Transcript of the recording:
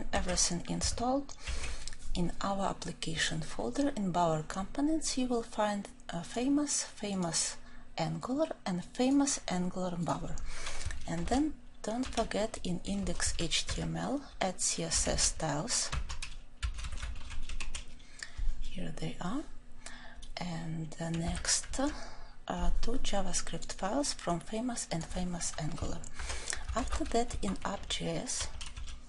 everything installed. In our application folder in Bower Components you will find Famous Angular and Famous Angular Bower. And then don't forget in index.html add CSS styles. Here they are. And next 2 JavaScript files from Famous and Famous Angular. After that in app.js